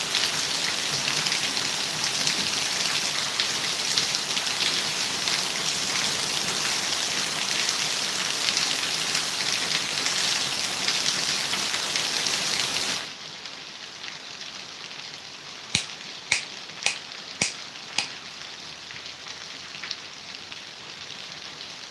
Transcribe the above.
(no speech)